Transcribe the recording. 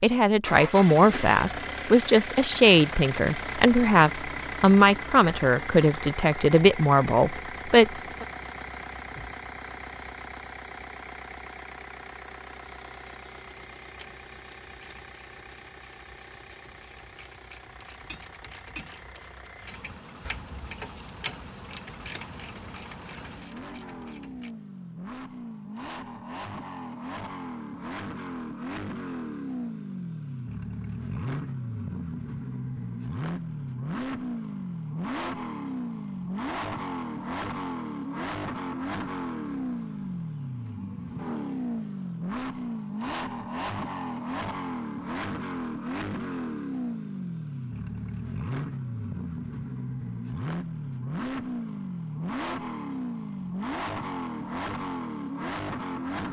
It had a trifle more fat, was just a shade pinker, and perhaps a micrometer could have detected a bit more bulk, but